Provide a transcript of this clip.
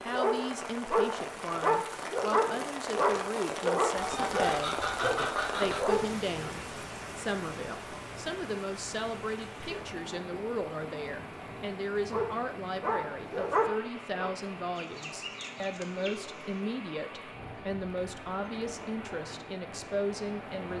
how these impatient climbed, while others at the root incessant bay, they put him down. Somerville. Some of the most celebrated pictures in the world are there, and there is an art library of 30,000 volumes. Had the most immediate and the most obvious interest in exposing and